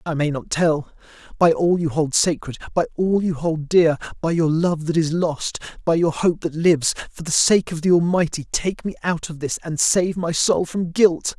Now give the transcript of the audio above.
I may not tell. By all you hold sacred, by all you hold dear, by your love that is lost, by your hope that lives, for the sake of the Almighty, take me out of this and save my soul from guilt.